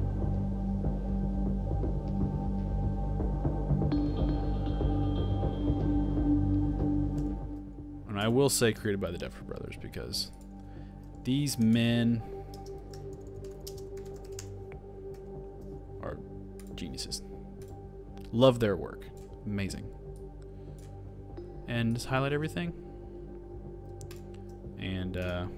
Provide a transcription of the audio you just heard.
And I will say created by the Duffer Brothers, because these men are geniuses. Love their work. Amazing. And just highlight everything. And